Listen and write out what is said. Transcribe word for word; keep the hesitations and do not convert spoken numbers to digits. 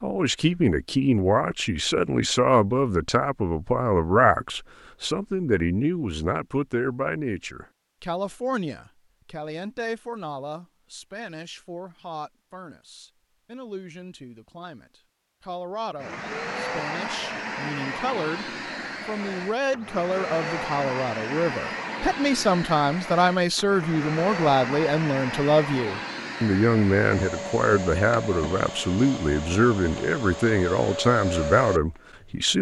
Always keeping a keen watch, he suddenly saw above the top of a pile of rocks something that he knew was not put there by nature. California. Caliente fornala, Spanish for hot furnace, in allusion to the climate. Colorado. Spanish, meaning colored, from the red color of the Colorado River. Pet me sometimes, that I may serve you the more gladly and learn to love you. The young man had acquired the habit of absolutely observing everything at all times about him. He soon